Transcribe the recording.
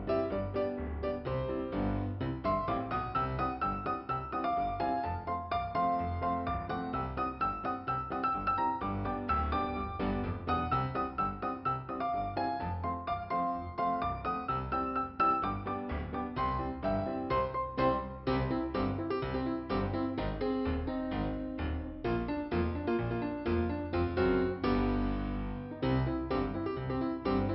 (no speech)